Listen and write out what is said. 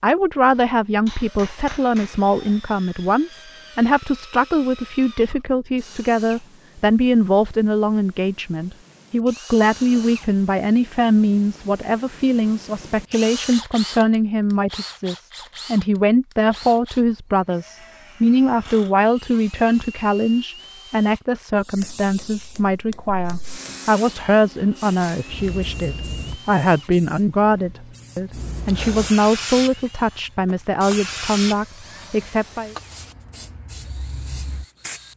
I would rather have young people settle on a small income at once and have to struggle with a few difficulties together than be involved in a long engagement. He would gladly weaken by any fair means whatever feelings or speculations concerning him might exist, and he went therefore to his brothers, meaning after a while to return to Kellynch and act as circumstances might require. I was hers in honour if she wished it. I had been unguarded, and she was now so little touched by Mr. Elliott's conduct, except by